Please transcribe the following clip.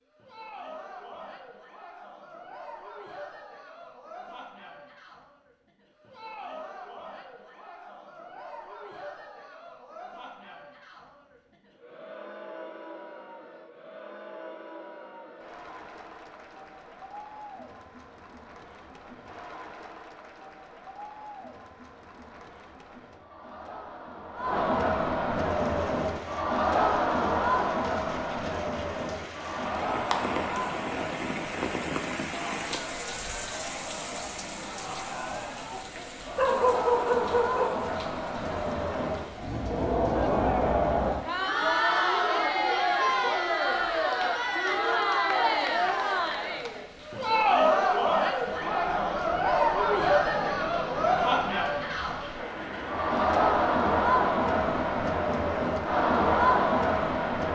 (no speech)